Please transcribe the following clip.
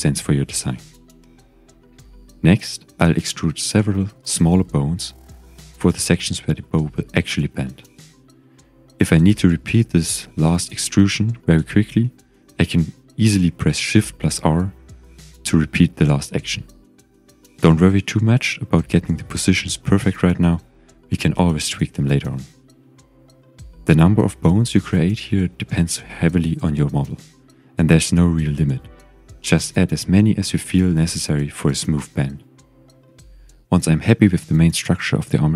Thanks for your design. Next, I'll extrude several smaller bones for the sections where the bow will actually bend. If I need to repeat this last extrusion very quickly, I can easily press Shift+R to repeat the last action. Don't worry too much about getting the positions perfect right now, we can always tweak them later on. The number of bones you create here depends heavily on your model, and there's no real limit. Just add as many as you feel necessary for a smooth bend. Once I'm happy with the main structure of the armor,